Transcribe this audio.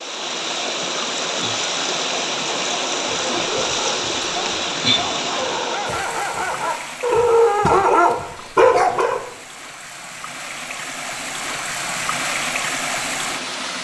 (no speech)